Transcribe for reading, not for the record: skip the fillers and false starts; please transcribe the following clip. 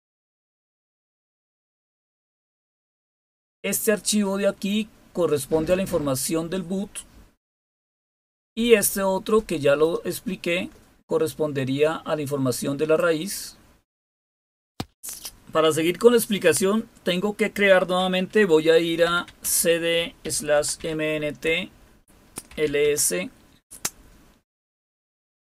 Este archivo de aquí corresponde a la información del boot y este otro, que ya lo expliqué, correspondería a la información de la raíz. Para seguir con la explicación tengo que crear nuevamente, voy a ir a cd/mnt ls